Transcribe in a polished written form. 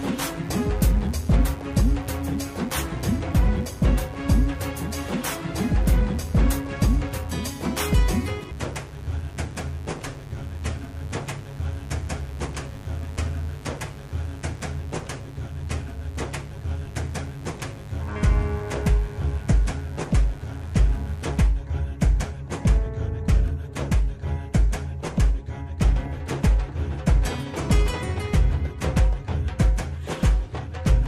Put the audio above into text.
(no speech)